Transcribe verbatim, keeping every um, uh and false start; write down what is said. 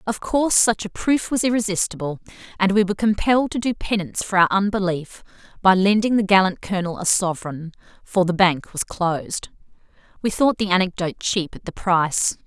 Of course, such a proof was irresistible, and we were compelled to do penance for our unbelief by lending the gallant colonel a sovereign, for the bank was closed. We thought the anecdote cheap at the price.